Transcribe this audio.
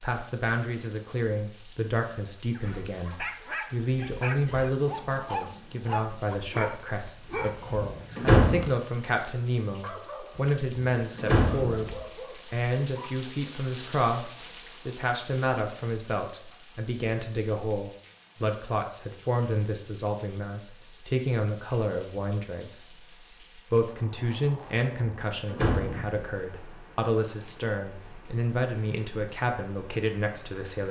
Past the boundaries of the clearing, the darkness deepened again, relieved only by little sparkles given off by the sharp crests of coral. At a signal from Captain Nemo, one of his men stepped forward, and, a few feet from his cross, detached a mattock from his belt and began to dig a hole. Blood clots had formed in this dissolving mass, taking on the color of wine dregs. Both contusion and concussion of the brain had occurred. Nautilus's stern, and invited me into a cabin located next to the sailor's